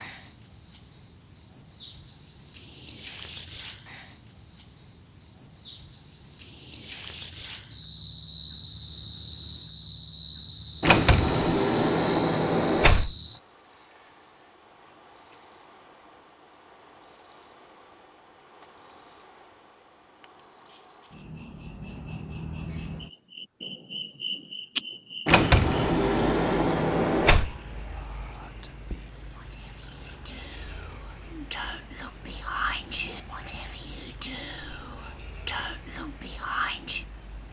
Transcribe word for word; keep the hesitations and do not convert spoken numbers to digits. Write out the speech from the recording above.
Whatever you do, don't look behind you.